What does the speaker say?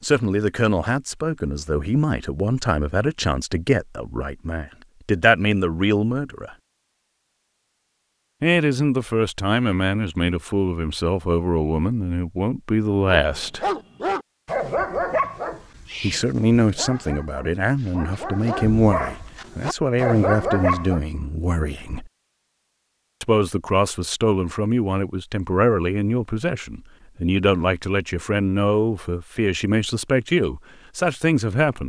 Certainly the colonel had spoken as though he might at one time have had a chance to get the right man. Did that mean the real murderer? It isn't the first time a man has made a fool of himself over a woman, and it won't be the last. He certainly knows something about it, and enough to make him worry. That's what Aaron Grafton is doing, worrying. Suppose the cross was stolen from you while it was temporarily in your possession, and you don't like to let your friend know for fear she may suspect you. Such things have happened.